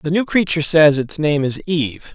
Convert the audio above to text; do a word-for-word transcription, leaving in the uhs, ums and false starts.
The new creature says its name is Eve.